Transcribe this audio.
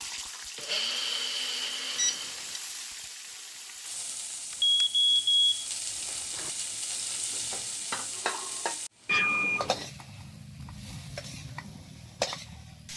(no speech)